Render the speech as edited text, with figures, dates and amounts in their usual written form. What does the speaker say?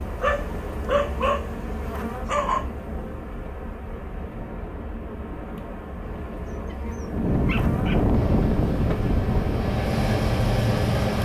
(no speech)